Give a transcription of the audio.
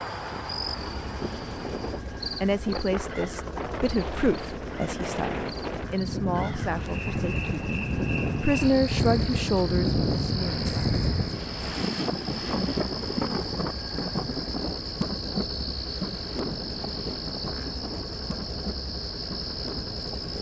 And as he placed this "bit of proof," as he styled it, in a small satchel for safe keeping, the prisoner shrugged his shoulders with a sneering laugh.